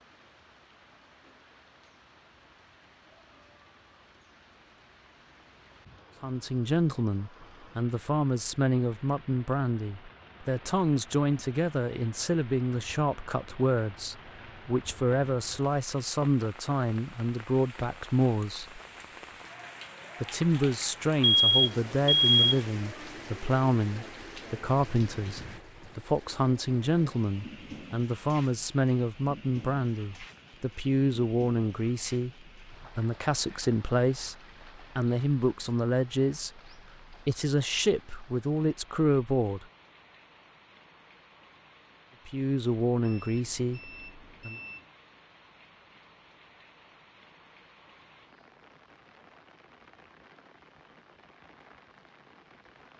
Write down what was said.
Hunting gentlemen, and the farmers smelling of mutton brandy, their tongues joined together in syllabing the sharp-cut words, which forever slice asunder time and the broad-backed moors. The timbers strain to hold the dead and the living, the ploughmen, the carpenters, the fox-hunting gentlemen, and the farmers smelling of mutton brandy. The pews are worn and greasy, and the cassocks in place, and the hymn-books on the ledges. It is a ship with all its crew aboard. The pews are worn and greasy,